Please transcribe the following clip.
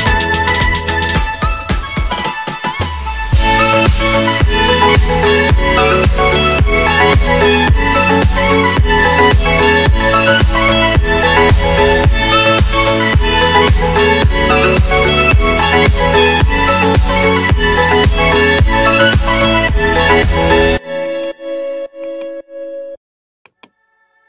(no speech)